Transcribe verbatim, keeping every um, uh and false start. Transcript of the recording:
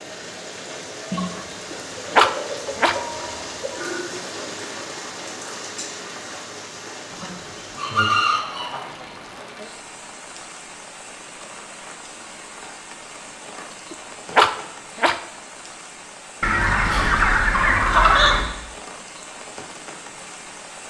(no speech)